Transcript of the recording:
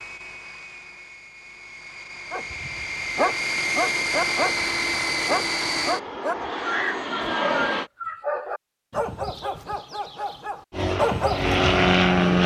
(no speech)